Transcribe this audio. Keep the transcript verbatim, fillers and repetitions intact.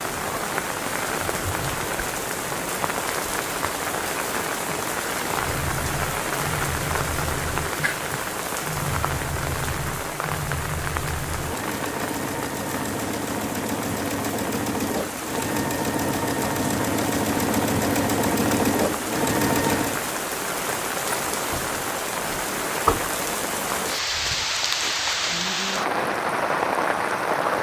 (no speech)